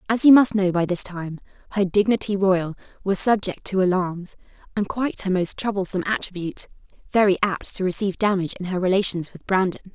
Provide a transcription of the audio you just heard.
As you must know by this time, Her Dignity Royal was subject to alarms, and quite her most troublesome attribute, very apt to receive damage in her relations with Brandon.